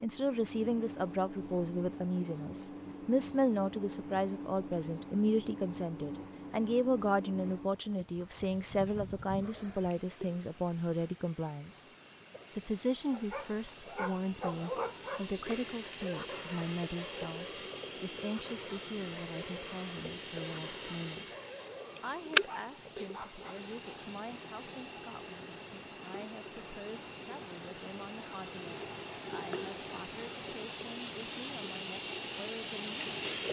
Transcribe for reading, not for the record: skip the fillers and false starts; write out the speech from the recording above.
Instead of receiving this abrupt proposal with uneasiness, Miss Milner, to the surprise of all present, immediately consented, and gave her guardian an opportunity of saying several of the kindest and politest things upon her ready compliance. The physician who first warned me of the critical state of my mother's health is anxious to hear what I can tell him of her last moments. I have asked him to pay a visit to my house in Scotland, since I have proposed to travel with him on the continent. I have offered to take him with me on my next voyage, and